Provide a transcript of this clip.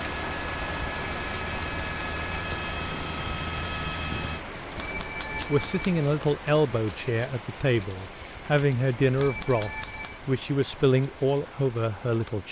Was sitting in a little elbow chair at the table, having her dinner of broth, which she was spilling all over her little